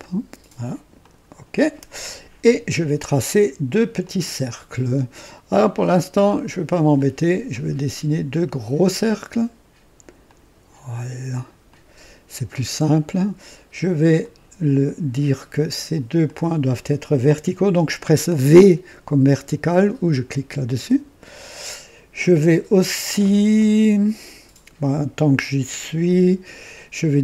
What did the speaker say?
Voilà. OK. Et je vais tracer 2 petits cercles. Alors pour l'instant, je ne vais pas m'embêter, je vais dessiner 2 gros cercles. Voilà. C'est plus simple. Je vais dire que ces 2 points doivent être verticaux, donc je presse V comme vertical ou je clique là-dessus. Je vais aussi, tant que j'y suis, je vais